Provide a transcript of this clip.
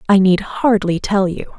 I need hardly tell you.